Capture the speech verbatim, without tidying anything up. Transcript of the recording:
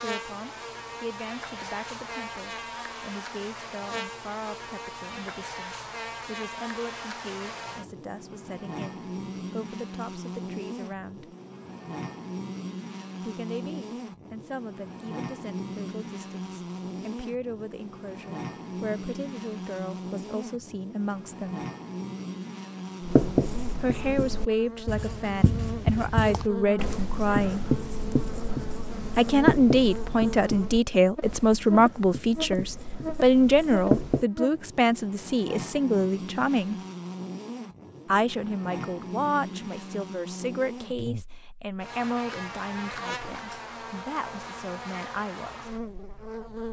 Whereupon he advanced to the back of the temple, and his gaze fell on the far off Capitol in the distance, which was enveloped in haze as the dusk was setting in over the tops of the trees around. "Who can they be?" and some of them even descended a little distance, and peered over the enclosure, where a pretty little girl was also seen amongst them. Her hair was waved like a fan, and her eyes were red from crying. I cannot indeed point out in detail its most remarkable features, but in general the blue expanse of the sea is singularly charming. I showed him my gold watch, my silver cigarette case, and my emerald and diamond tie pin. That was the sort of man I was.